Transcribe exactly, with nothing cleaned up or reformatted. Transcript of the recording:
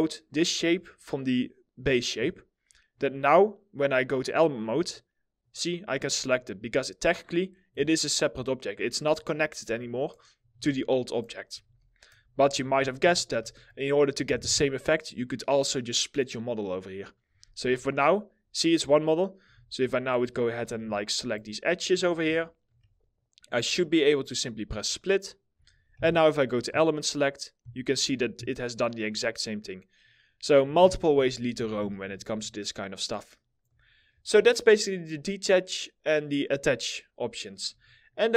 this shape from the base shape, that now when I go to element mode, see, I can select it because it, technically it is a separate object. It's not connected anymore to the old object. But you might have guessed that in order to get the same effect, you could also just split your model over here. So if for now, see, it's one model. So if I now would go ahead and like select these edges over here, I should be able to simply press split. And now if I go to element select, you can see that it has done the exact same thing. So multiple ways lead to Rome when it comes to this kind of stuff. So that's basically the detach and the attach options. And